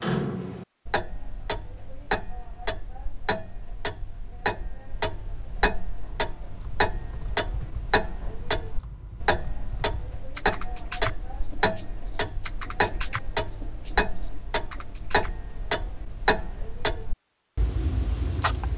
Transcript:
(no speech)